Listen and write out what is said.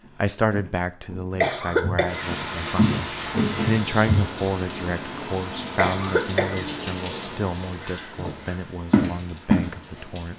I started back to the lakeside where I had left my bundle, and in trying to hold a direct course found the endless jungle still more difficult than it was along the bank of the torrent.